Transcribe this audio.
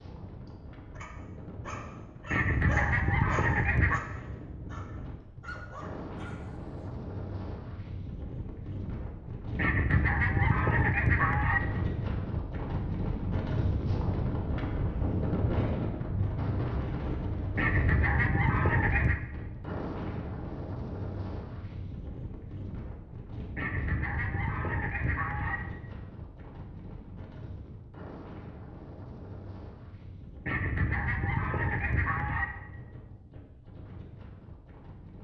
(no speech)